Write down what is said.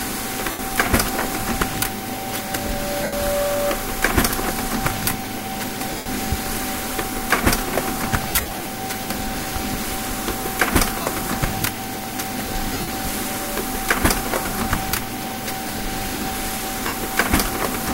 (no speech)